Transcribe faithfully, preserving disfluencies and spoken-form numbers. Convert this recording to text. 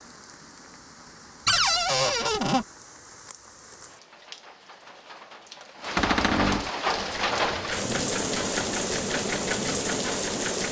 (no speech)